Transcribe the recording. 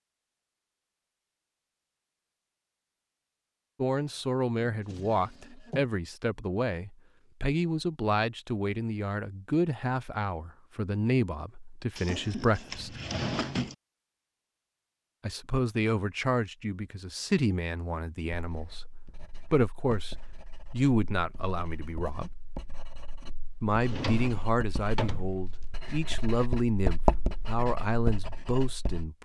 When Sorrelmare had walked every step of the way, Peggy was obliged to wait in the yard a good half-hour for the nabob to finish his breakfast. "I suppose they overcharged you because a city man wanted the animals. But of course, you would not allow me to be robbed." "My beating heart as I behold each lovely nymph our island's boast and